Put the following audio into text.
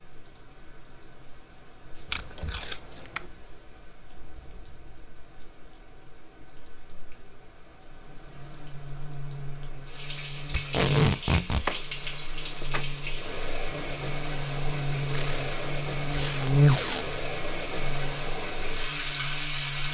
(no speech)